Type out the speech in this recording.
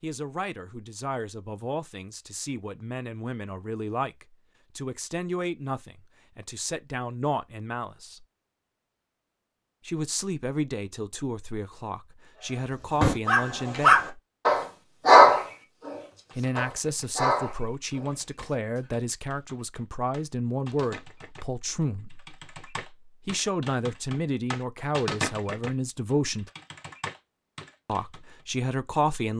He is a writer who desires above all things to see what men and women are really like, to extenuate nothing, and to set down naught in malice. She would sleep every day till 2 or 3 o'clock. She had her coffee and lunch in bed. In an access of self-reproach, he once declared that his character was comprised in one word, poltroon. He showed neither timidity nor cowardice, however, in his devotion. She had her coffee and